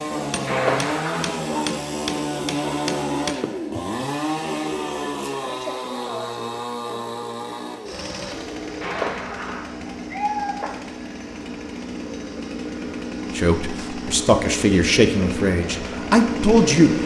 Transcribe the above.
Choked, her stockish figure shaking with rage. I told you!